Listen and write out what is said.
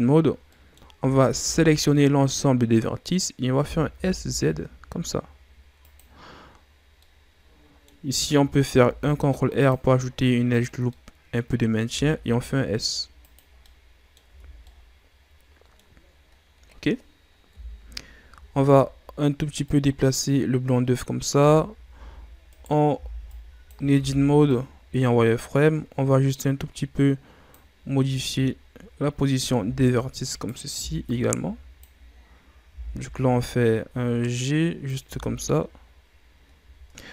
mode, on va sélectionner l'ensemble des vertices et on va faire un SZ comme ça. Ici, on peut faire un CTRL R pour ajouter une edge loop, un peu de maintien et on fait un S. Ok. On va un tout petit peu déplacer le blanc d'œuf comme ça. En Edit Mode et en Wireframe, on va juste un tout petit peu modifier la position des vertices comme ceci également. Du coup là on fait un G juste comme ça.